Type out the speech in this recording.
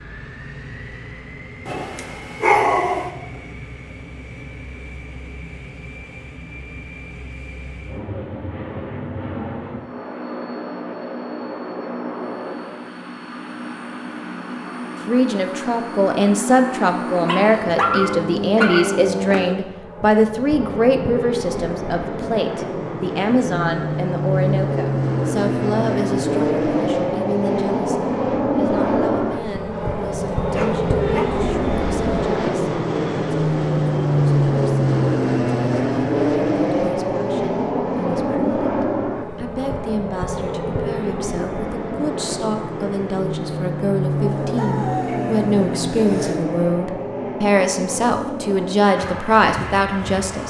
Region of tropical and subtropical America east of the Andes is drained by the three great river systems of the plate, the Amazon and the Orinoco. Self-love is a stronger passion even than jealousy. It is not enough men with self-attention to make the stronger self-jealous. I begged the ambassador to prepare himself with a good stock of indulgence for a girl of 15 who had no experience of the world. Paris himself to adjudge the prize without injustice.